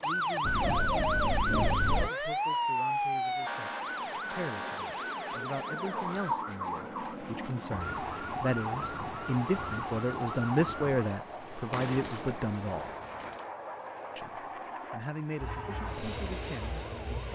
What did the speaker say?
Hopeful to rampage at her set, careless of it, as about everything else in the world which concerned it, that is, indifferent whether it was done this way or that, provided it was but done at all. And having made a sufficient peace with his canvas, he